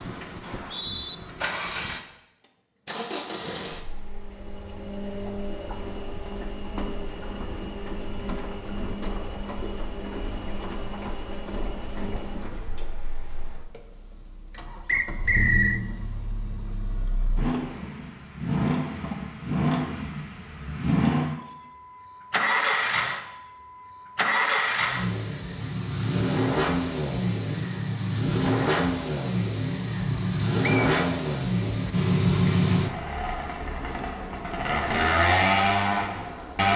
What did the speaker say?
(no speech)